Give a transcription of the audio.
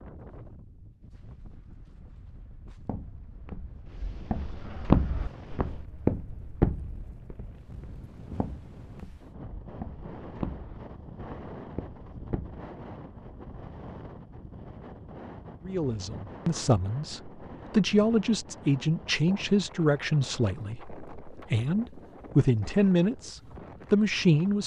Realism. The summons, the geologist's agent changed his direction slightly, and within 10 minutes, the machine was